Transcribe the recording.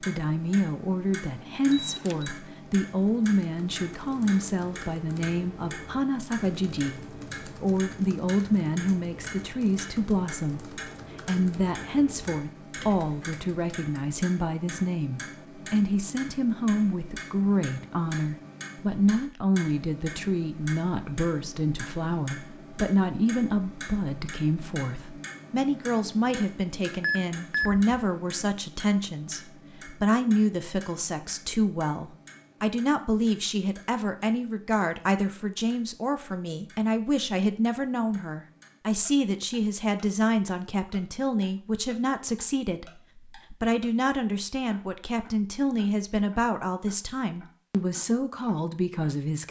The daimyo ordered that henceforth the old man should call himself by the name of Hanasaka-jiji, or the old man who makes the trees to blossom, and that henceforth all were to recognize him by this name. And he sent him home with great honor. But not only did the tree not burst into flower, but not even a bud came forth. Many girls might have been taken in, for never were such attentions. But I knew the fickle sex too well. I do not believe she had ever any regard either for James or for me, and I wish I had never known her. I see that she has had designs on Captain Tilney which have not succeeded, but I do not understand what Captain Tilney has been about all this time. He was so called because of his